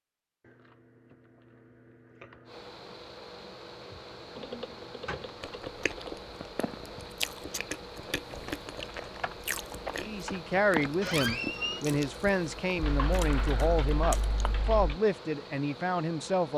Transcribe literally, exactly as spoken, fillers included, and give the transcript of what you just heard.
He carried with him when his friends came in the morning to haul him up. Fog lifted and he found himself